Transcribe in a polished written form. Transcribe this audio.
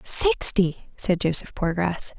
60, said Joseph Poorgrass.